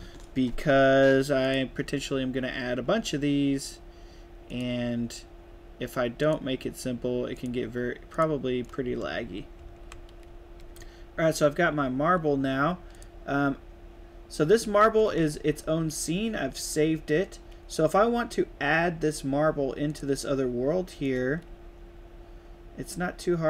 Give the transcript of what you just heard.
because I potentially am going to add a bunch of these, and if I don't make it simple, it can get probably pretty laggy. Alright, so I've got my marble now. So this marble is its own scene. I've saved it. So if I want to add this marble into this other world here, it's not too hard.